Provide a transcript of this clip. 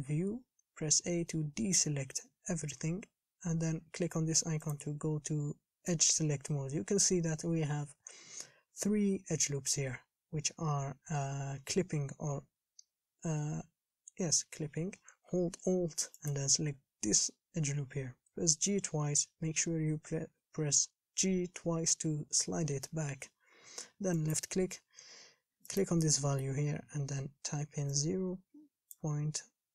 view, press A to deselect everything, and then click on this icon to go to edge select mode. You can see that we have 3 edge loops here, which are clipping, or clipping. Hold Alt and then select this edge loop here. Press G twice. Make sure you press G twice to slide it back. Then left click on this value here and then type in 0.1